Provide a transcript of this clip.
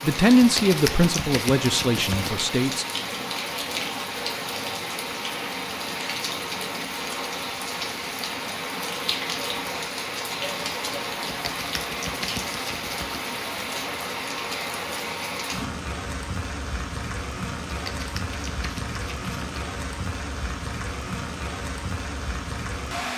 The tendency of the principle of legislation for states